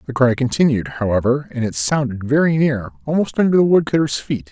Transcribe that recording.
The cry continued, however, and it sounded very near, almost under the woodcutter's feet.